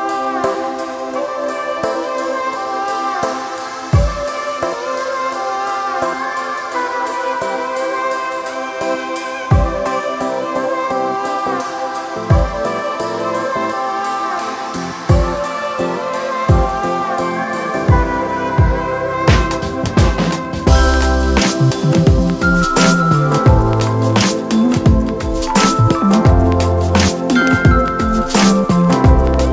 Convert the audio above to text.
(no speech)